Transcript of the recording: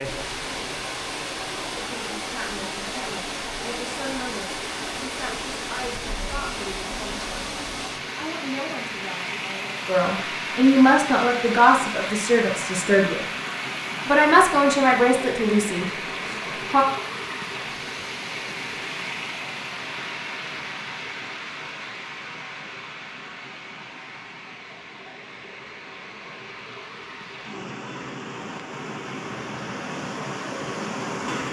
Girl, and you must not let the gossip of the servants disturb you. But I must go and show my bracelet to Lucy.